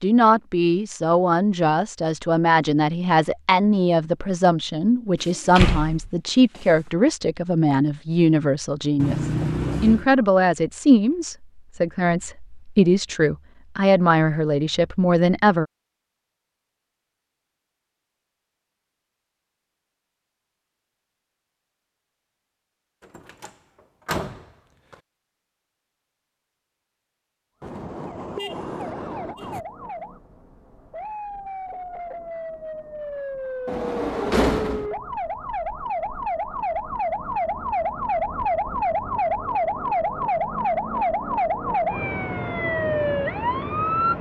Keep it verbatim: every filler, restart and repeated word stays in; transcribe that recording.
Do not be so unjust as to imagine that he has any of the presumption which is sometimes the chief characteristic of a man of universal genius." "Incredible as it seems," said Clarence, "it is true. I admire her ladyship more than ever."